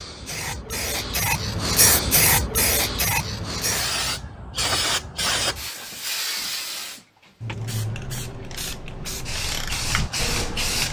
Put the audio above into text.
(no speech)